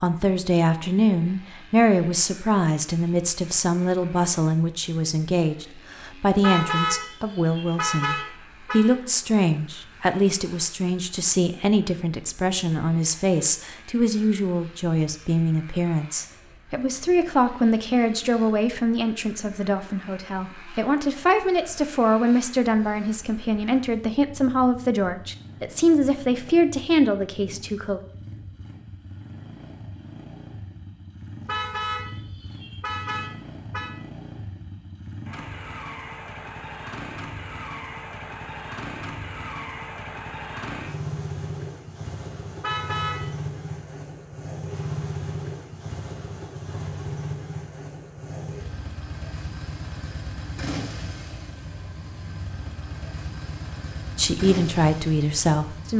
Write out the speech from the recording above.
On Thursday afternoon Mary was surprised, in the midst of some little bustle in which she was engaged, by the entrance of Will Wilson. He looked strange, at least it was strange to see any different expression on his face to his usual joyous beaming appearance. It was 3 o'clock when the carriage drove away from the entrance of the Dolphin Hotel. It wanted 5 minutes to 4 when Mr. Dunbar and his companion entered the handsome hall of the George. It seemed as if they feared to handle the case too close. She even tried to eat herself.